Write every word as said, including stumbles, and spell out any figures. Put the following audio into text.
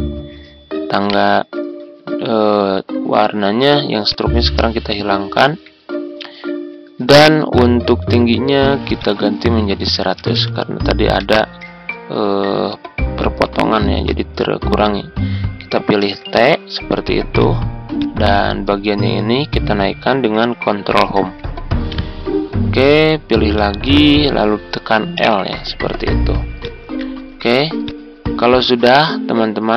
tangga e, warnanya yang stroke-nya sekarang kita hilangkan, dan untuk tingginya kita ganti menjadi seratus karena tadi ada e, perpotongan ya, jadi terkurangi. Kita pilih T seperti itu, dan bagiannya ini kita naikkan dengan Control Home. Oke, pilih lagi lalu tekan L ya, seperti itu. Oke, kalau sudah teman-teman